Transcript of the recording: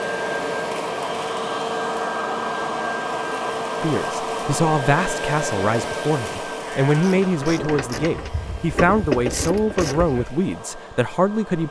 Fears. He saw a vast castle rise before him, and when he made his way towards the gate, he found the way so overgrown with weeds that hardly could he